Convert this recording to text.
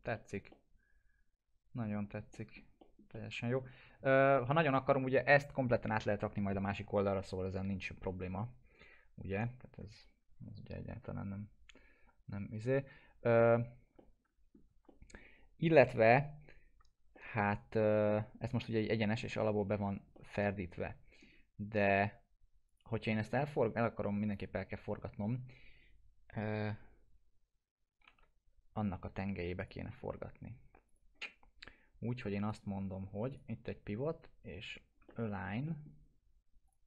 Tetszik. Nagyon tetszik. Teljesen jó. Ha nagyon akarom, ugye ezt kompletten át lehet rakni majd a másik oldalra, szóval ezen nincs probléma. Ugye? Tehát ez ugye egyáltalán nem izé. Illetve, hát ez most ugye egy egyenes és alapból be van ferdítve. De hogyha én ezt el akarom, mindenképp el kell forgatnom. Annak a tengelyébe kéne forgatni. Úgyhogy én azt mondom, hogy itt egy pivot és align